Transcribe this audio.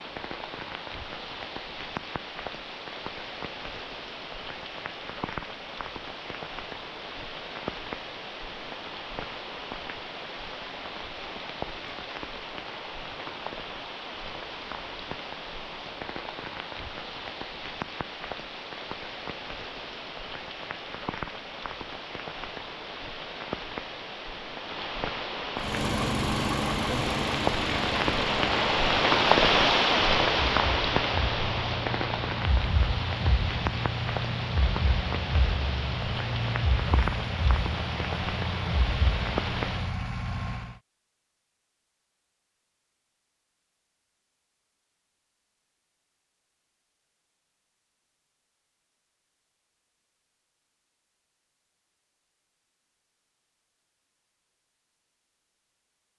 (no speech)